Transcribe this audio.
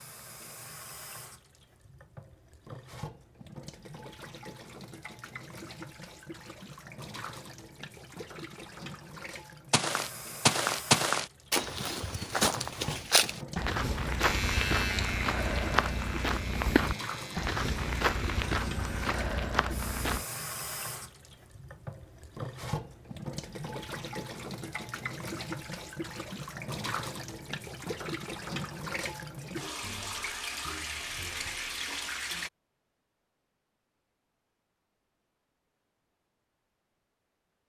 (no speech)